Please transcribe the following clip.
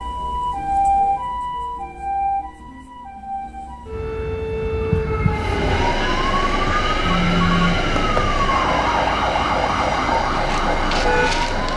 (no speech)